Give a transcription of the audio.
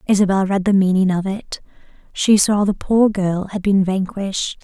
Isabel read the meaning of it. She saw the poor girl had been vanquished.